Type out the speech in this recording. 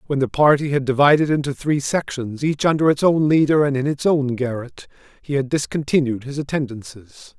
when the party had divided into 3 sections, each under its own leader and in its own garret, he had discontinued his attendances.